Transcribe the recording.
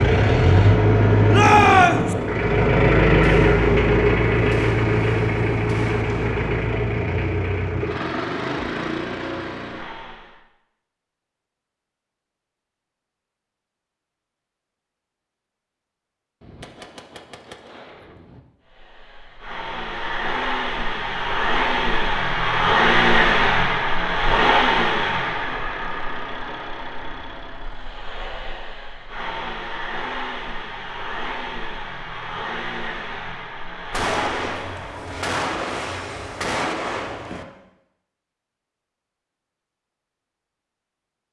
(no speech)